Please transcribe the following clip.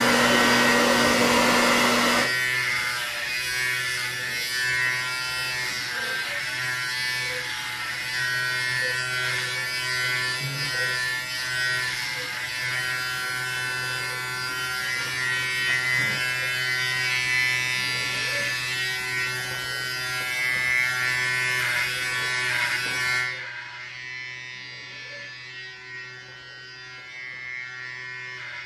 (no speech)